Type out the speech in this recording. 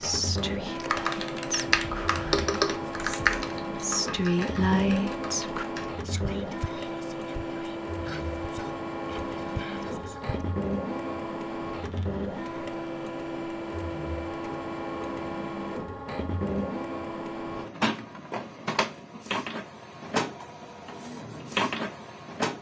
Street lights.